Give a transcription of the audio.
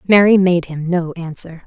Mary made him no answer.